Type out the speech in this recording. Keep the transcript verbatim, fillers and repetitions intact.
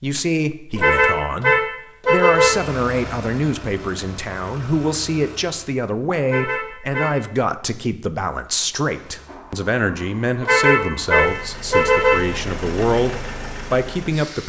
You see, he went on, there are seven or eight other newspapers in town who will see it just the other way, and I've got to keep the balance straight. Of energy, men have saved themselves since the creation of the world by keeping up the